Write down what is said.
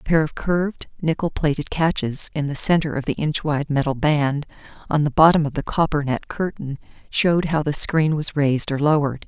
A pair of curved, nickel-plated catches in the center of the inch-wide metal band on the bottom of the copper net curtain showed how the screen was raised or lowered.